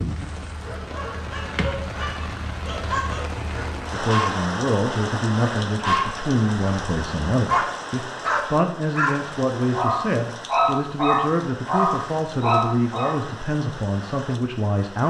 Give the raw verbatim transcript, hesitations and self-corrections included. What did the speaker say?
Places in the world, there could be nothing which is between one place and another. But, as against what we just said, it is to be observed that the proof of falsehood of a belief always depends upon something which lies out